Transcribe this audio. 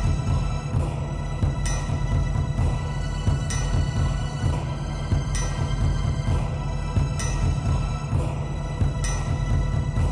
(no speech)